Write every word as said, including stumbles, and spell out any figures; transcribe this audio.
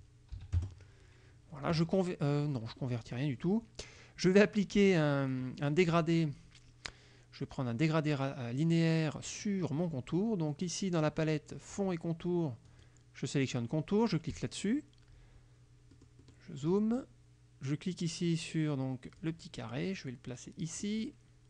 Voilà, je conver... euh, non, je convertis rien du tout. Je vais appliquer un, un dégradé. Je vais prendre un dégradé linéaire sur mon contour. Donc ici, dans la palette fond et contour, je sélectionne contour, je clique là-dessus. Je zoome. Je clique ici sur donc, le petit carré. Je vais le placer ici.